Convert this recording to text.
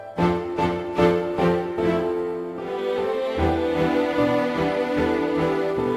(no speech)